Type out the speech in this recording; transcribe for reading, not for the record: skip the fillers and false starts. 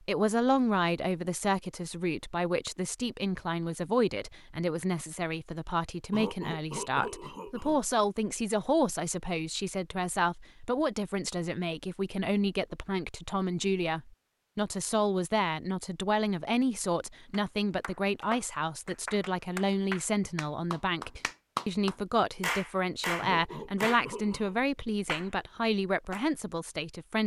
It was a long ride over the circuitous route by which the steep incline was avoided, and it was necessary for the party to make an early start. "The poor soul thinks he's a horse, I suppose," she said to herself, "but what difference does it make if we can only get the plank to Tom and Julia?" Not a soul was there, not a dwelling of any sort, nothing but the great ice house that stood like a lonely sentinel on the bank. Occasionally forgot his deferential air and relaxed into a very pleasing but highly reprehensible state of friendship.